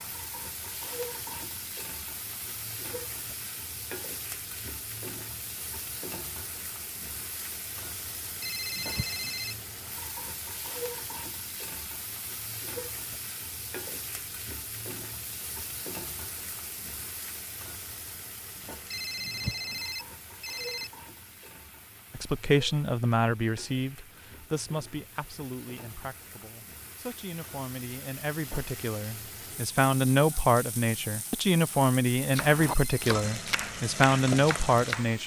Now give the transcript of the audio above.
Explication of the matter be received. This must be absolutely impracticable. Such uniformity in every particular is found in no part of nature. Such uniformity in every particular is found in no part of nature.